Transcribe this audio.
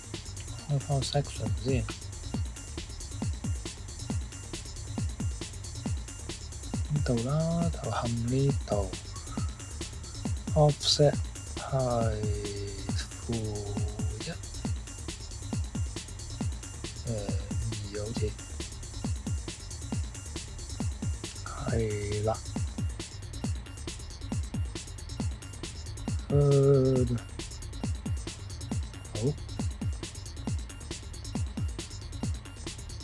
ارفعوا سقفك زين.呢度啦，頭冚呢度 ，offset 係-1，2好似係啦。好。